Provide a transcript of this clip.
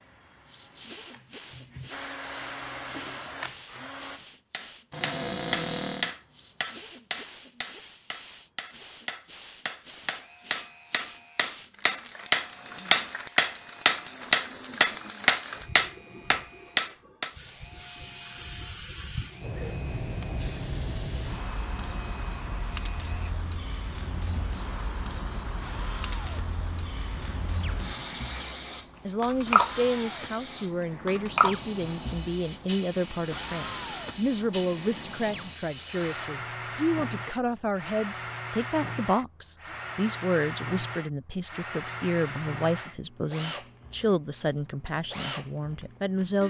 As long as you stay in this house, you are in greater safety than you can be in any other part of France. Miserable aristocrat, he cried furiously. Do you want to cut off our heads? Take back the box. These words, whispered in the pastry cook's ear by the wife of his bosom, chilled the sudden compassion that had warmed him. Mademoiselle